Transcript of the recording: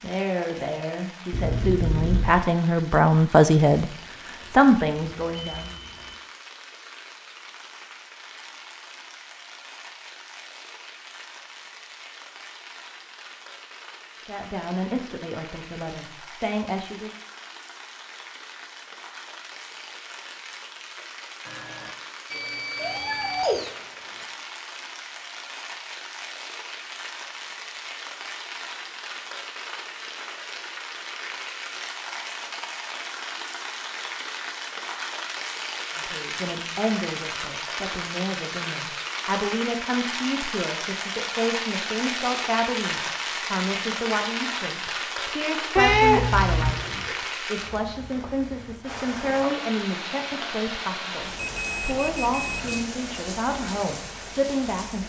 There, there, she said soothingly, patting her brown fuzzy head. Something's going down. Sat down and instantly opened her letter, saying as she did, in an angry whisper, stepping near Virginia. Abelina comes to you pure, just as it flows from the famous Gulf of Abelina. Harmless is the water you drink, clear, sparkling, vitalizing. It flushes and cleanses the system thoroughly and in the gentlest way possible. Poor, lost human creature without a home, slipping back and